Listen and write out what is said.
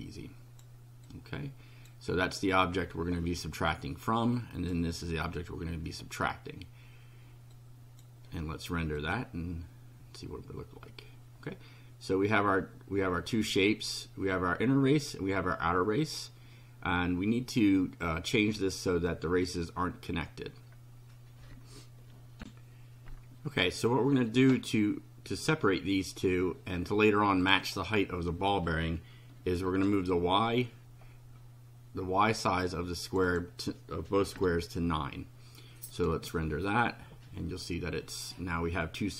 easy. Okay, so that's the object we're going to be subtracting from, and then this is the object we're going to be subtracting. And let's render that and see what it would look like. Okay, so we have our two shapes. We have our inner race and we have our outer race, and we need to change this so that the races aren't connected. Okay, so what we're going to do to separate these two and to later on match the height of the ball bearing is we're going to move the y size of the square of both squares to 9. So let's render that, and you'll see that now we have two